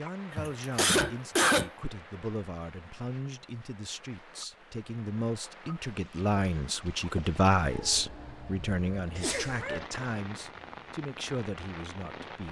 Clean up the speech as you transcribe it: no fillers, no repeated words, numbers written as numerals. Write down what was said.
Jean Valjean instantly quitted the boulevard and plunged into the streets, taking the most intricate lines which he could devise, returning on his track at times to make sure that he was not being